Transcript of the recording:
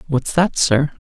What's that, sir?